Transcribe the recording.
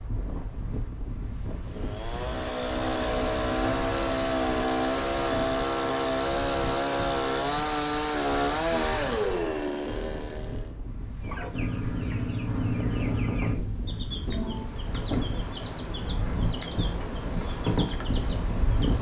(no speech)